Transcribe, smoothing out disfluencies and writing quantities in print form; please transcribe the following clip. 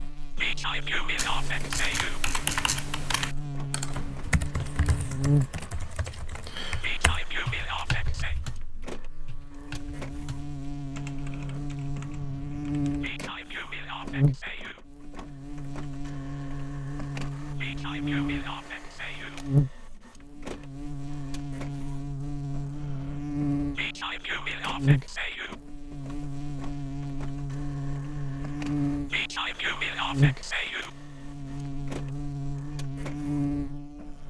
BTIU is RFAU. BTIU is RFA. BTIU is RFAU. BTIU is RFAU. BTIU is RFAU. BTIU is RFAU.